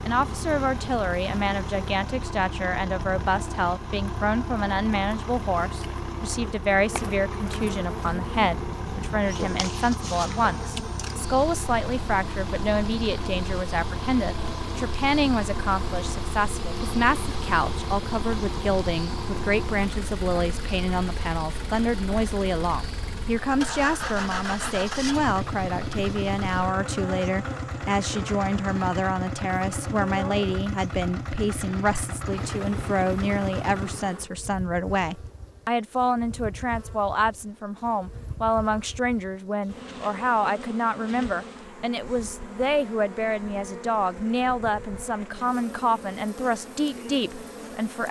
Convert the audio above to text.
An officer of artillery, a man of gigantic stature and of robust health, being thrown from an unmanageable horse, received a very severe contusion upon the head, which rendered him insensible at once. The skull was slightly fractured, but no immediate danger was apprehended. Trepanning was accomplished successfully. His massive couch, all covered with gilding, with great branches of lilies painted on the panels, thundered noisily along. "Here comes Jasper, Mama, safe and well," cried Octavia an hour or two later, as she joined her mother on the terrace, where my lady had been pacing restlessly to and fro nearly ever since her son rode away. "I had fallen into a trance while absent from home, while among strangers, when or how I could not remember, and it was they who had buried me as a dog, nailed up in some common coffin and thrust deep, and for